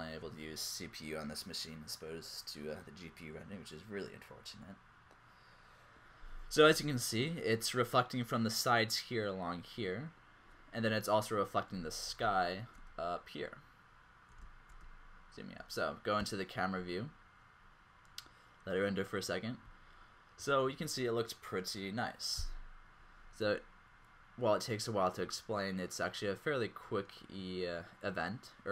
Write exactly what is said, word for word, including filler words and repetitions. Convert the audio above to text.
I'm able to use C P U on this machine as opposed to uh, the G P U rendering, which is really unfortunate. So as you can see, it's reflecting from the sides here along here, and then it's also reflecting the sky up here. Zooming up. So go into the camera view. Let it render for a second. So you can see it looks pretty nice. So while it takes a while to explain, it's actually a fairly quick e uh, event.